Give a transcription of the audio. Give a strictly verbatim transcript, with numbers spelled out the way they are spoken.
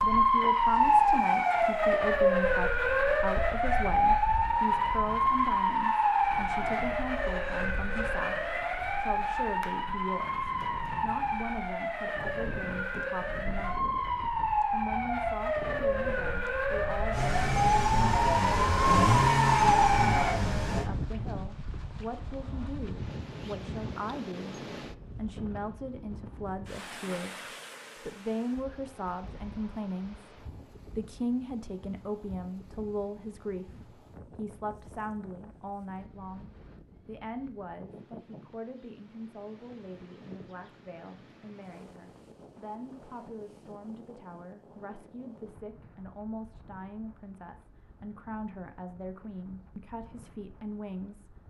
Then if you will promise tonight to keep the opening cup out of his way, these pearls and diamonds," and she took a handful of them from her sack, "shall assuredly be yours." Not one of them had ever gained the top of the mountain, and when they saw Fiorina go, they all ran up the hill. "What will he do? What shall I do?" And she melted into floods of tears. But vain were her sobs and complainings. The king had taken opium to lull his grief. He slept soundly all night long. The end was that he courted the inconsolable lady in the black veil and married her. Then the populace stormed the tower, rescued the sick and almost dying princess, and crowned her as their queen, and cut his feet and wings,